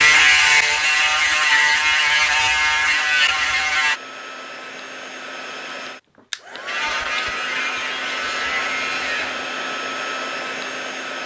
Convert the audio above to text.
(no speech)